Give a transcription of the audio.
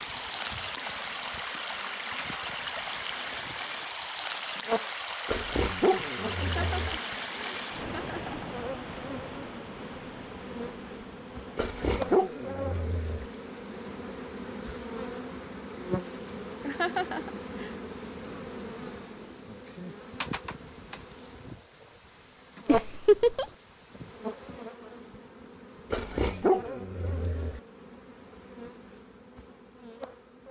(no speech)